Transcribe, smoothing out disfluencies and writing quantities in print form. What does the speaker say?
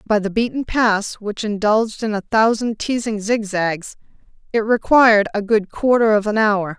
By the beaten paths, which indulged in 1,000 teasing zigzags, it required a good quarter of an hour.